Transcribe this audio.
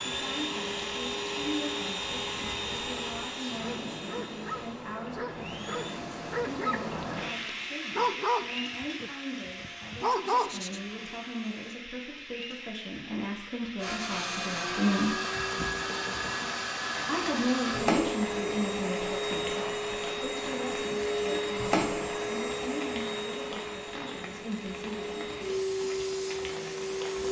Tell him that it is a perfect day for fishing and ask him to let us off for the afternoon. I had no inclination to do anything towards myself. It's a lesson to share in case he